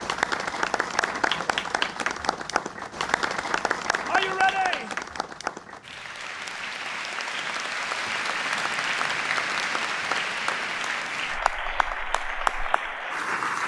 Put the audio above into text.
Are you ready?